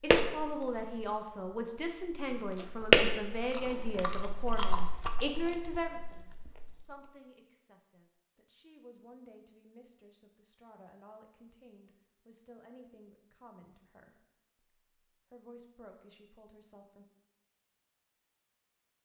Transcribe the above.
It is probable that he also was disentangling from amid the vague ideas of a poor man, ignorant of something excessive. That she was one day to be mistress of the strata and all it contained was still anything but common to her. Her voice broke as she pulled herself from